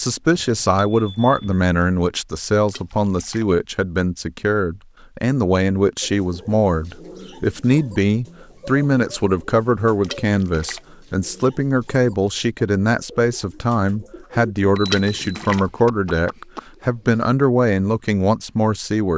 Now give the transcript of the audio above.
suspicious eye would have marked the manner in which the sails upon the Sea Witch had been secured, and the way in which she was moored. If need be, 3 minutes would have covered her with canvas, and slipping her cable, she could in that space of time, had the order been issued from her quarter-deck, have been under way and looking once more seaward.